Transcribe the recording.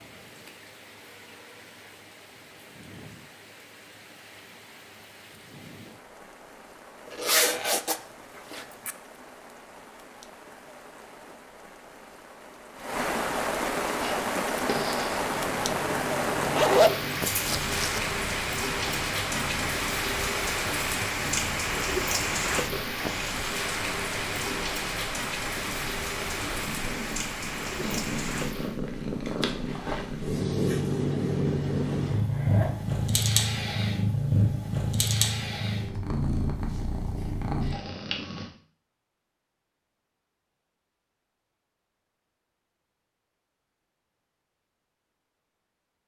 (no speech)